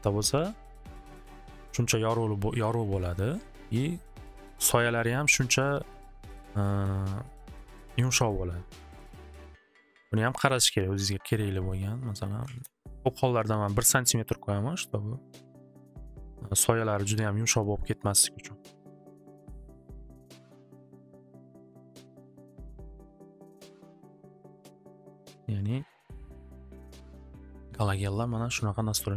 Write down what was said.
bo'lsa shuncha yorug' bo'ladi и soyalari ham shuncha yumshoq bo'ladi. Buni ham qarash kerak, o'zingizga kerakli bo'lgan. Masalan, ko'p hollarda men 1 sm qo'yaman, чтобы soyalari juda ham yumshoq bo'lib ketmasligi uchun. Ya'ni kolagenlar mana shunaqa nastroy